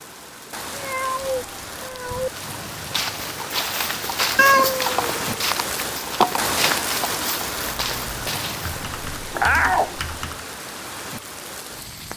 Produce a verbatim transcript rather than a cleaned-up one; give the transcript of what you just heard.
Ow!